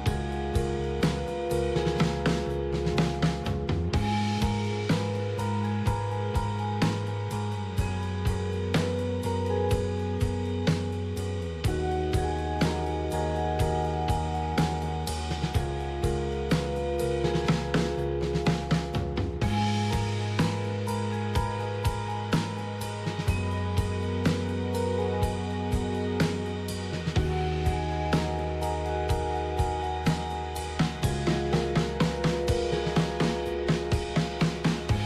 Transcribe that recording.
(no speech)